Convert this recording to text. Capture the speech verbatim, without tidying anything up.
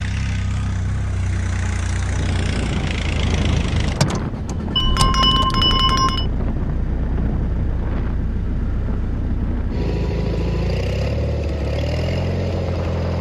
(no speech)